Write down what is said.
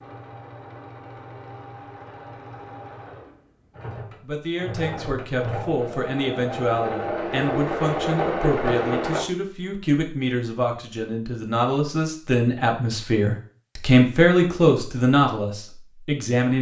But the air tanks were kept full for any eventuality, and would function appropriately to shoot a few cubic meters of oxygen into the Nautilus's thin atmosphere. Came fairly close to the Nautilus, examining